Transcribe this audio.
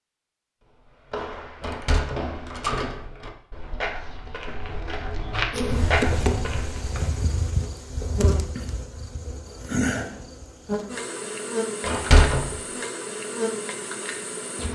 (no speech)